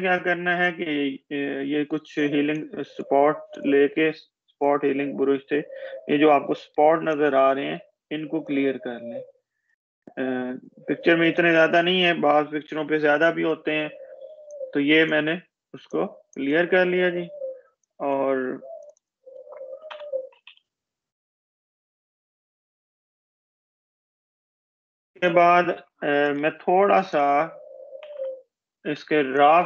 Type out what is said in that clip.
क्या करना है कि ये कुछ हीलिंग स्पॉट लेके, स्पॉट हीलिंग ब्रश से ये जो आपको स्पॉट नजर आ रहे हैं इनको क्लियर कर लें। पिक्चर में इतने ज्यादा नहीं है, बाज़ पिक्चरों पे ज्यादा भी होते हैं, तो ये मैंने उसको क्लियर कर लिया जी। और के बाद मैं थोड़ा सा इसके रा